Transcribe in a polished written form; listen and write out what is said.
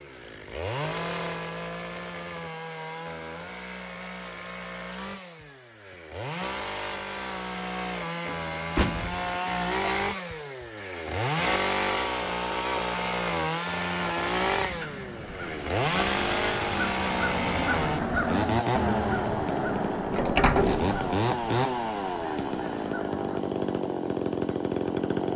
(no speech)